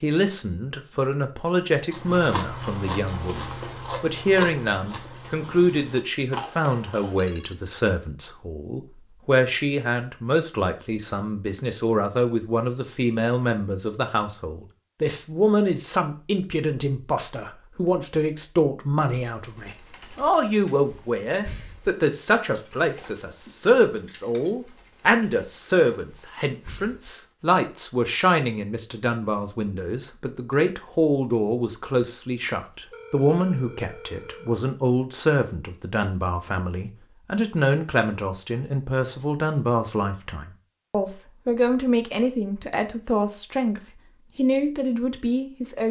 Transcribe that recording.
He listened for an apologetic murmur from the young woman, but hearing none, concluded that she had found her way to the servants' hall, where she had most likely some business or other with one of the female members of the household. "This woman is some impudent impostor, who wants to extort money out of me." "Are you aware that there's such a place as a servants' hall, and a servants' hentrance?" Lights were shining in Mr. Dunbar's windows, but the great hall door was closely shut. The woman who kept it was an old servant of the Dunbar family, and had known Clement Austin in Percival Dunbar's lifetime. If were going to make anything to add to Thor's strength, he knew that it would be his own